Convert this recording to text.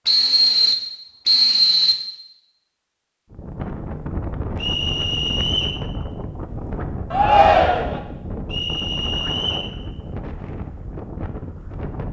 (no speech)